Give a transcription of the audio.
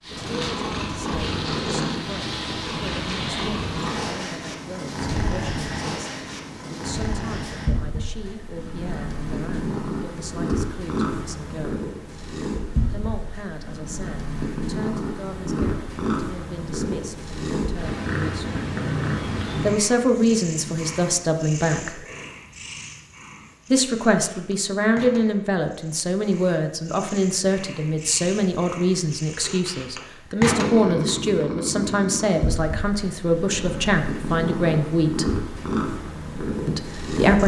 She or Pierre on their own give the slightest clue to pass and go. Clement had, as I said, returned to the gardener's garret after he had been dismissed from the hotel. There were several reasons for his thus doubling back. This request would be surrounded and enveloped in so many words and often inserted amid so many odd reasons and excuses that Mr. Horner, the steward, would sometimes say it was like hunting through a bushel of chaff to find a grain of wheat. The